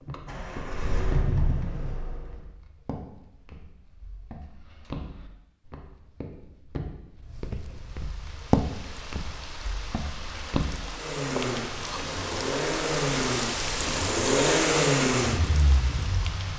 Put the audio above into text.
(no speech)